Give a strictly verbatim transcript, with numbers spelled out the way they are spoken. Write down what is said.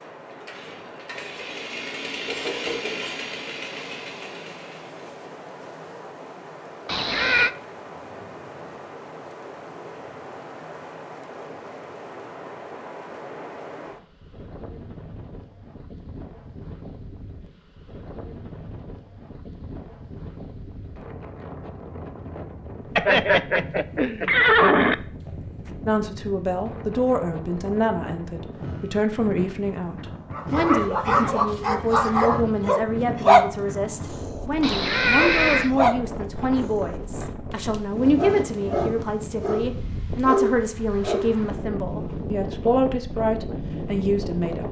In answer to a bell, the door opened and Nana entered, returned from her evening out. Wendy, he continued in a voice that no woman has ever yet been able to resist. Wendy, one girl is more use than twenty boys. I shall know when you give it to me, he replied stiffly. Not to hurt his feelings, she gave him a thimble. He had swallowed his pride and used a made-up